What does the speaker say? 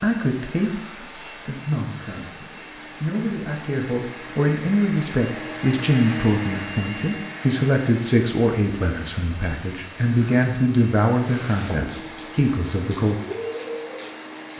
I could take the nonsense. Nobody I care for, or in any respect, is Jane Torpy fancy. He selected 6 or 8 letters from the package and began to devour their contents, heedless of the cold.